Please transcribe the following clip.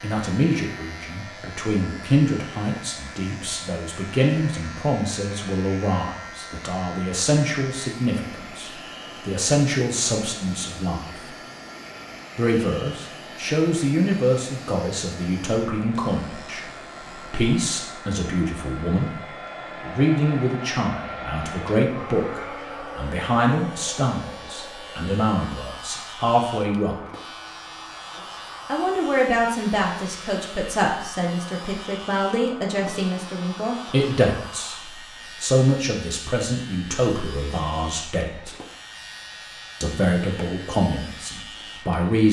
In that immediate region, between kindred heights and deeps, those beginnings and promises will arise that are the essential significance, the essential substance of life. The reverse shows the universal goddess of the utopian coinage, peace as a beautiful woman, reading with a child out of a great book, and behind them stars and an hourglass halfway run. I wonder whereabouts in Bath this coach puts up, said Mr. Pickwick loudly, addressing Mr. Winkle. It dates. So much of this present utopia of ours dates. A veritable communism, by reason